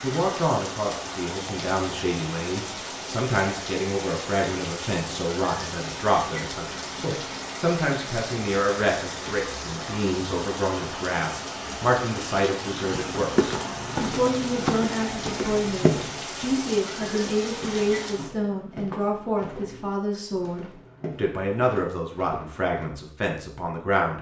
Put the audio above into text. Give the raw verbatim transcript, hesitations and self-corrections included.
He walked on across the fields and down the shady lanes, sometimes getting over a fragment of a fence so rotten that it dropped at his hunter's foot, sometimes passing near a wreck of bricks and beams overgrown with grass, marking the site of deserted works. Before he had grown out of his boyhood, Theseus had been able to raise the stone and draw forth his father's sword. Hit by another of those rotten fragments of fence upon the ground,